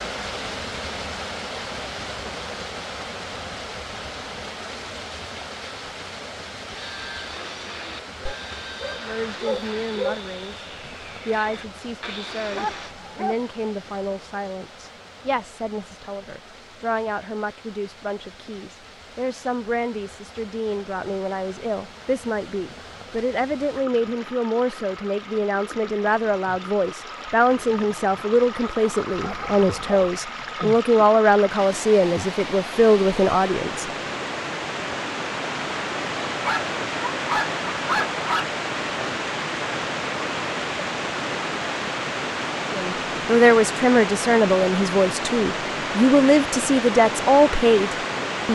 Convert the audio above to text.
Merged into near mud rings. The eyes had ceased to discern, and then came the final silence. "Yes," said Mrs. Tulliver, drawing out her much-reduced bunch of keys. "There's some brandy Sister Dean brought me when I was ill. This might be." But it evidently made him feel more so to make the announcement in rather a loud voice, balancing himself a little complacently on his toes, and looking all around the Colosseum as if it were filled with an audience. Though there was tremor discernible in his voice, too. "You will live to see the debts all paid."